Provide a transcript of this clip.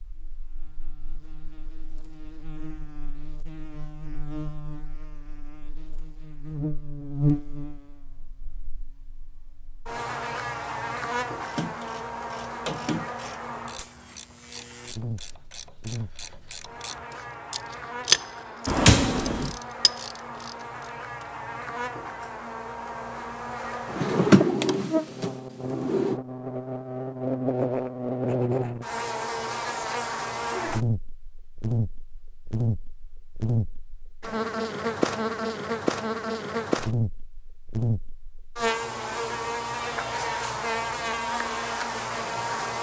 (no speech)